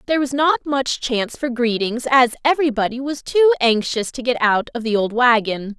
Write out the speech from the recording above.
There was not much chance for greetings as everybody was too anxious to get out of the old wagon.